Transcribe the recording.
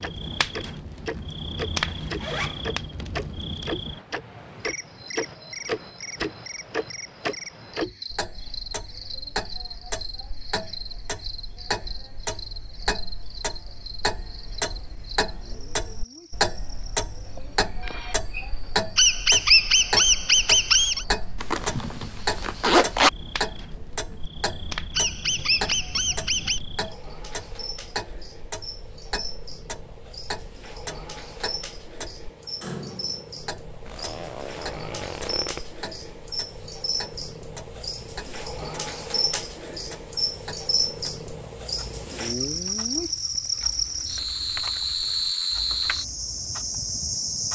(no speech)